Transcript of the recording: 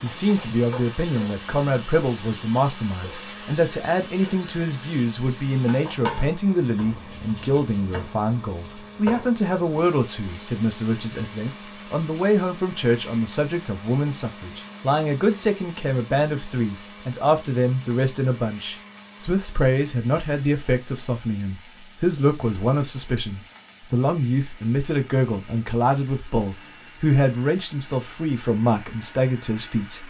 He seemed to be of the opinion that Conrad Preble was the mastermind, and that to add anything to his views would be in the nature of painting the lily and gilding the refined gold. "We happen to have a word or two," said Mr. Richards at length, on the way home from church on the subject of women's suffrage. Lying a good second came a band of 3, and after them the rest in a bunch. Smith's praise had not had the effect of softening him. His look was one of suspicion. The long youth emitted a gurgle and collided with Bill, who had wrenched himself free from Mike and staggered to his feet.